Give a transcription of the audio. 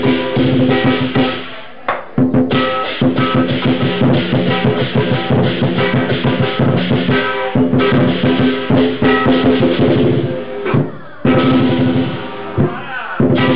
(no speech)